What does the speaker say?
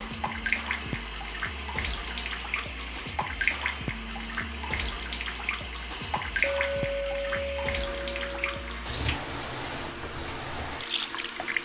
(no speech)